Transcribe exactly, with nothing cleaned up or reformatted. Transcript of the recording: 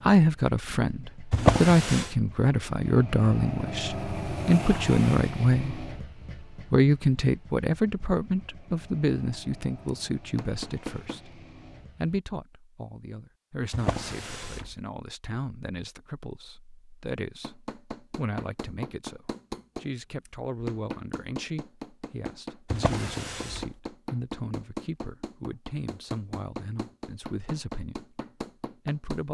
I have got a friend that I think can gratify your darling wish and put you in the right way, where you can take whatever department of the business you think will suit you best at first, and be taught all the other. There is not a safer place in all this town than is the Cripples. That is, when I like to make it so. She's kept tolerably well under, ain't she? He asked, as he resumed his seat, in the tone of a keeper who would tame some wild animal with his opinion, and put a